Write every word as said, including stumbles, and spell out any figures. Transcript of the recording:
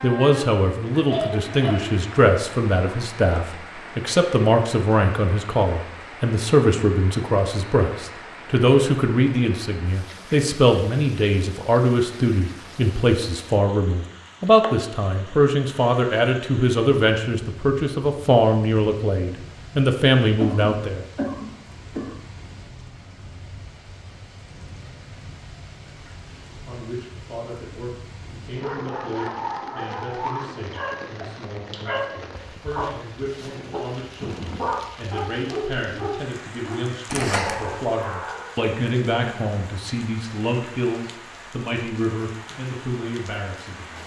There was, however, little to distinguish his dress from that of his staff, except the marks of rank on his collar and the service ribbons across his breast. To those who could read the insignia, they spelled many days of arduous duty in places far removed. About this time, Pershing's father added to his other ventures the purchase of a farm near Laclede, and the family moved out there. On which the father had worked, he came to Laclede and invested his savings in a small commercial. Pershing had whipped one of the farmer's children, and the enraged parent intended to give the young schoolman for a flogging. Like getting back home to see these loved hills, the mighty river, and the familiar barracks of the